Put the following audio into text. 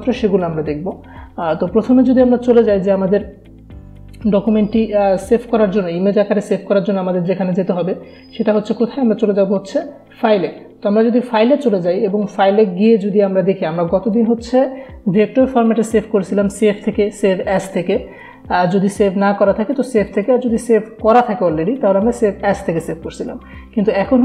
সেগুলো আমরা দেখব। তো প্রথমে যদি আমরা চলে যাই যে আমাদের ডকুমেন্টটি সেভ করার জন্য, ইমেজ আকারে সেভ করার জন্য আমাদের যেখানে যেতে হবে সেটা হচ্ছে কোথায়, আমরা চলে যাব হচ্ছে ফাইলে। তো আমরা যদি ফাইলে চলে যাই এবং ফাইলে গিয়ে যদি আমরা দেখি আমরা গতদিন হচ্ছে ভেক্টর ফরম্যাটে সেভ করেছিলাম, সেভ থেকে, সেভ অ্যাজ থেকে। যদি সেভ না করা থাকে তো সেভ থেকে, আর যদি সেভ করা থাকে অলরেডি তাহলে আমরা সেভ অ্যাজ থেকে সেভ করছিলাম। কিন্তু এখন